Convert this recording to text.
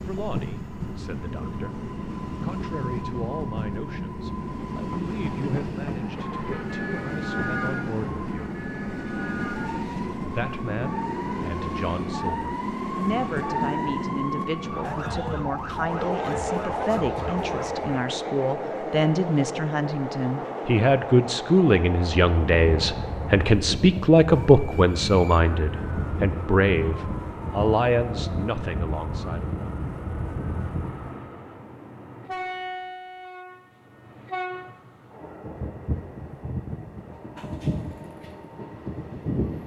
Trelawney, said the doctor, contrary to all my notions, I believe you have managed to get 2 honest men on board with you. That man and John Silver. Never did I meet an individual who took a more kindly and sympathetic interest in our school than did Mr. Huntington. He had good schooling in his young days, and can speak like a book when so minded, and brave, a lion's nothing alongside of one.